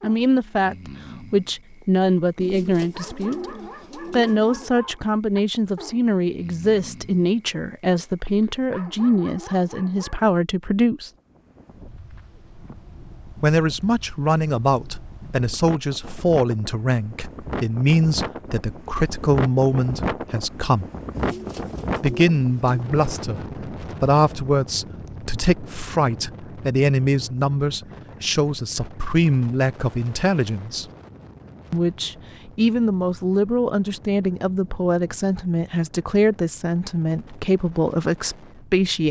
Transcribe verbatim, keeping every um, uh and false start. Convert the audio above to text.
I mean the fact, which none but the ignorant dispute, that no such combinations of scenery exist in nature as the painter of genius has in his power to produce. When there is much running about, and the soldiers fall into rank, it means that the critical moment has come. Begin by bluster, but afterwards to take fright at the enemy's numbers shows a supreme lack of intelligence, which even the most liberal understanding of the poetic sentiment has declared this sentiment capable of expatiating.